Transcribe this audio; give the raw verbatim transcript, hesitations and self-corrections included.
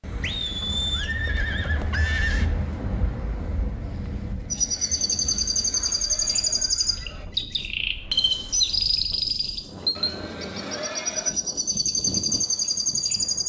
(no speech)